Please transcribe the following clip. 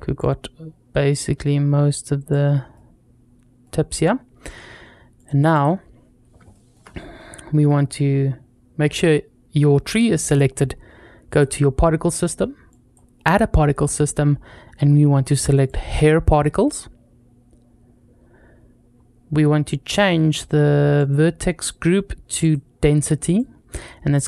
we got basically most of the tips here. And now we want to make sure your tree is selected. Go to your particle system, add a particle system, and we want to select hair particles. We want to change the vertex group to density, and that's